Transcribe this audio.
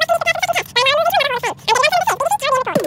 (no speech)